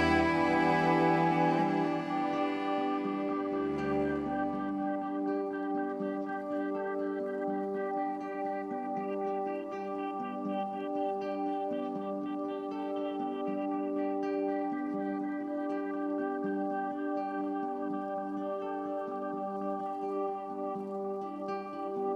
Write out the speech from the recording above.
(no speech)